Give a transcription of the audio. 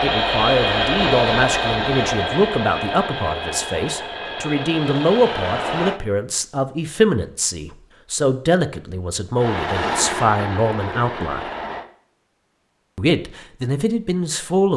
It required indeed all the masculine imagery of look about the upper part of his face to redeem the lower part from an appearance of effeminacy. So delicately was it molded in its fine Norman outline. Yet, then if it had been as full